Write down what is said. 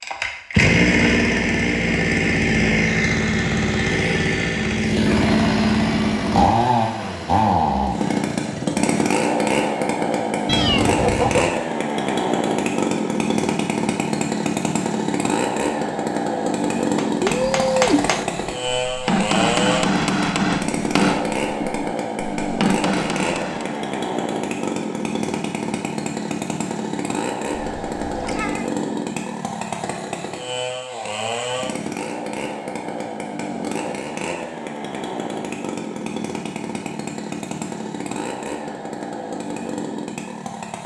(no speech)